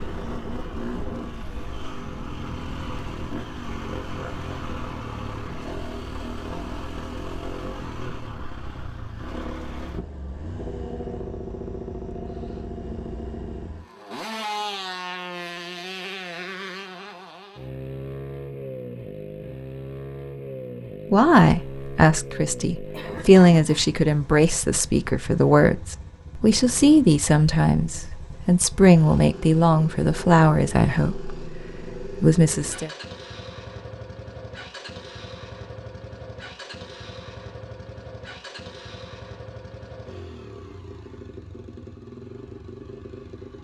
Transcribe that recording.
"Why?" asked Christy, feeling as if she could embrace the speaker for the words. "We shall see thee sometimes, and spring will make thee long for the flowers, I hope," was Mrs. Stipp.